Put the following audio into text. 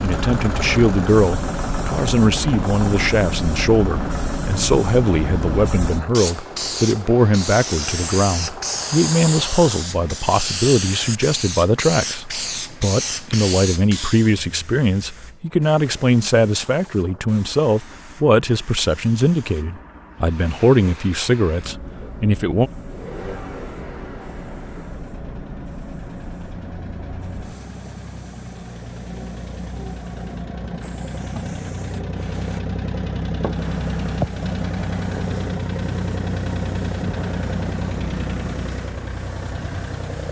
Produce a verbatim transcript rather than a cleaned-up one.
Attempting to shield the girl, Tarzan received one of the shafts in the shoulder, and so heavily had the weapon been hurled that it bore him backward to the ground. The ape man was puzzled by the possibilities suggested by the tracks, but in the light of any previous experience, he could not explain satisfactorily to himself what his perceptions indicated. I'd been hoarding a few cigarettes, and if it won't